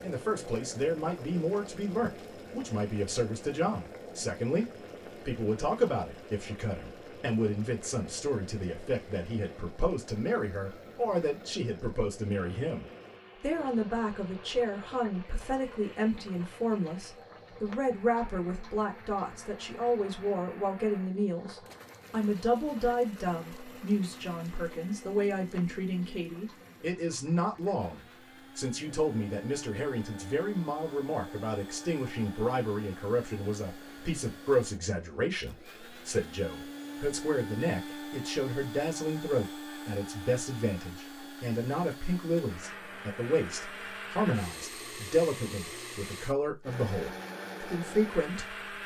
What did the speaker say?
In the first place, there might be more to be learned, which might be of service to John. Secondly, people would talk about it if she cut him, and would invent some story to the effect that he had proposed to marry her, or that she had proposed to marry him. There on the back of a chair hung, pathetically empty and formless, the red wrapper with black dots that she always wore while getting the meals. "I'm a double-dyed dove," mused John Perkins, the way I'd been treating Katie. It is not long since you told me that Mr. Harrington's very mild remark about extinguishing bribery and corruption was a piece of gross exaggeration, said Joe. Cut square at the neck, it showed her dazzling throat at its best advantage, and a knot of pink lilies at the waist, harmonized delicately with the color of the whole. Infrequent,